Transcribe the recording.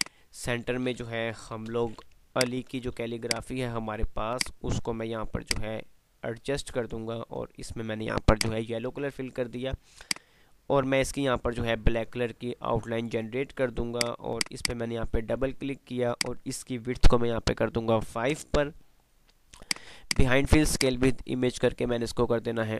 Centre में जो है हम लोग अली की जो कैलीग्राफी है हमारे पास उसको मैं यहाँ पर जो है एडजस्ट कर दूंगा और इसमें मैंने यहाँ पर जो है येलो कलर फिल कर दिया और मैं इसकी यहाँ पर जो है ब्लैक कलर की आउटलाइन जनरेट कर दूंगा और इस पर मैंने यहाँ पे डबल क्लिक किया और इसकी विड्थ को मैं यहाँ पे कर दूंगा 5 पर। Behind fill scale with image करके मैंने इसको कर देना है